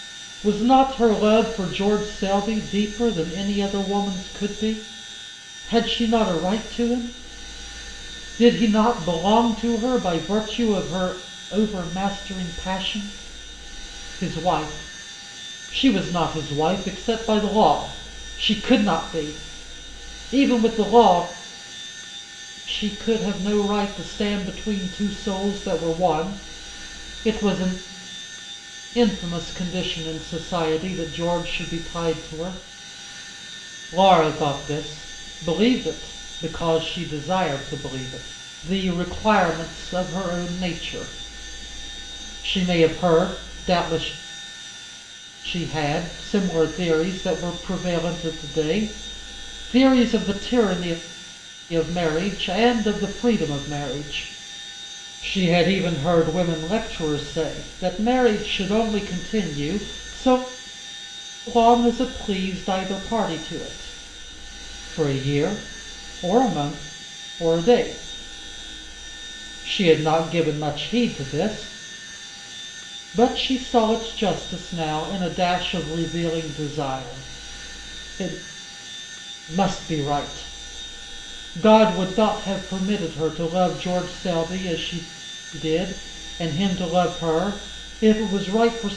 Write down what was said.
Was not her love for George Selby deeper than any other woman's could be? Had she not a right to him? Did he not belong to her by virtue of her overmastering passion? His wife. She was not his wife except by the law. She could not be. Even with the law, she could have no right to stand between two souls that were one. It was an infamous condition in society that George should be tied to her. Laura thought this, believed it, because she desired to believe it, the requirements of her own nature. She may have heard, doubtless she had, similar theories that were prevalent of the day, theories of the tyranny of marriage and of the freedom of marriage. She had even heard women lecturers say that marriage should only continue so long as it pleased either party to it, for a year, or a month, or a day. She had not given much heed to this, but she saw its justice now in a dash of revealing desire. It must be right. God would not have permitted her to love George Selby as she did, and him to love her, if it was right for